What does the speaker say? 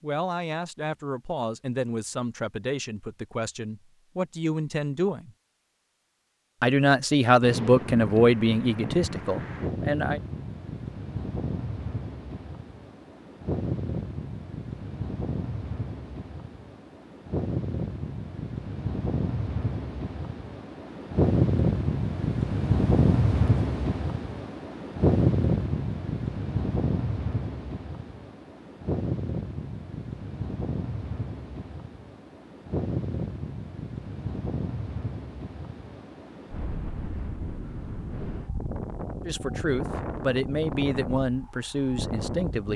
"Well," I asked after a pause, and then with some trepidation put the question, "What do you intend doing?" I do not see how this book can avoid being egotistical, and I for truth, but it may be that one pursues instinctively